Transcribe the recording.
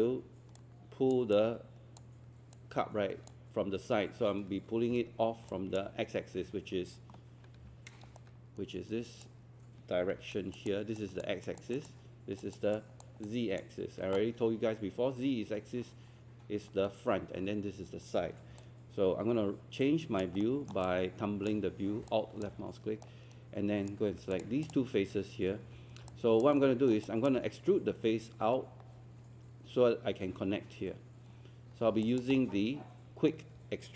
pull the cup right from the side. So I'm be pulling it off from the x-axis, which is this direction here. This is the x-axis. This is the z-axis. I already told you guys before, z-axis is the front, and then this is the side. So I'm going to change my view by tumbling the view, Alt left mouse click, and then go and select these two faces here. So what I'm going to do is I'm going to extrude the face out so I can connect here. So I'll be using the quick extrude.